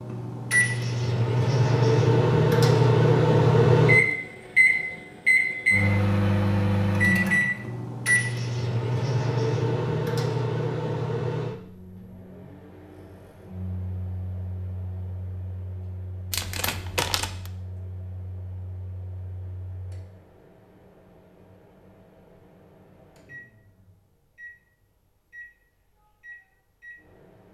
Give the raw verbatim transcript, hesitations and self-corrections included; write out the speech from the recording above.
(no speech)